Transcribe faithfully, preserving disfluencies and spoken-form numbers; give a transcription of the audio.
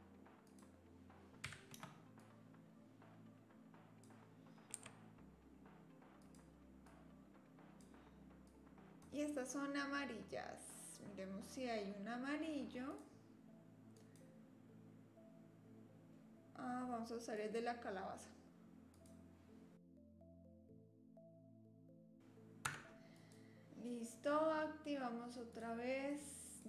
Y estas son amarillas. Miremos si hay un amarillo. Ah, vamos a usar el de la calabaza. Listo, activamos otra vez